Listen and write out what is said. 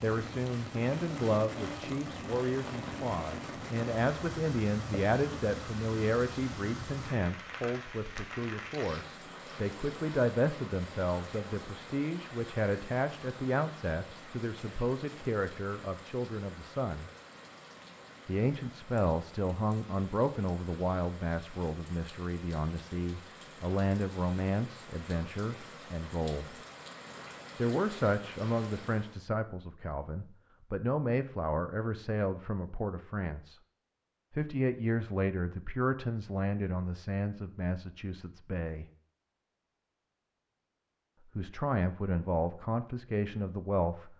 They were soon hand in glove with chiefs, warriors, and squaws, and as with Indians, the adage that familiarity breeds contempt holds with peculiar force. They quickly divested themselves of the prestige which had attached at the outset to their supposed character of children of the sun. The ancient spell still hung unbroken over the wild, vast world of mystery beyond the sea, a land of romance, adventure, and gold. There were such among the French disciples of Calvin, but no Mayflower ever sailed from a port of France. 58 years later, the Puritans landed on the sands of Massachusetts Bay, whose triumph would involve confiscation of the wealth